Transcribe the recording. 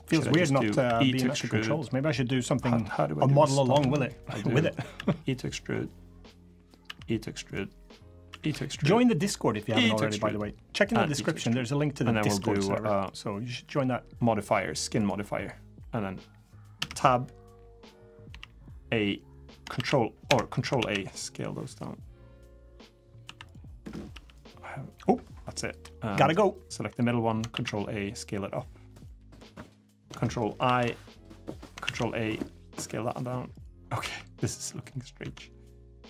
Feels weird not being at the controls. Maybe I should do something, a model along with it. E to extrude. E to extrude. E to extrude. Join the Discord if you haven't already, by the way. Check in the description. There's a link to the Discord server. So you should join that. Modifier, skin modifier. And then tab A, control A, scale those down. Oh, that's it. Gotta go. Select the middle one, control A, scale it up. Control I, control A, scale that down. Okay, this is looking strange.